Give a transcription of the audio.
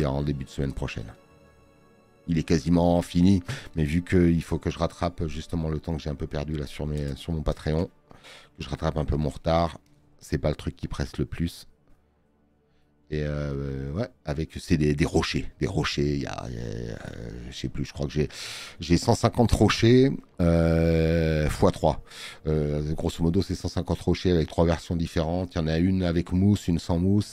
en début de semaine prochaine. Il est quasiment fini, mais vu qu'il faut que je rattrape justement le temps que j'ai un peu perdu là sur mon Patreon, que je rattrape un peu mon retard, c'est pas le truc qui presse le plus. Et ouais, avec c'est des rochers, il y a je sais plus, je crois que j'ai 150 rochers x3. Grosso modo, c'est 150 rochers avec 3 versions différentes. Il y en a une avec mousse, une sans mousse